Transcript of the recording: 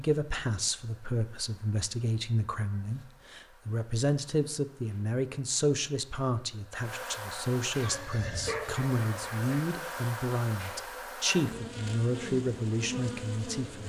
give a pass for the purpose of investigating the Kremlin. The representatives of the American Socialist Party attached to the Socialist Press, Comrades Reed and Bryant, chief of the Military Revolutionary Committee for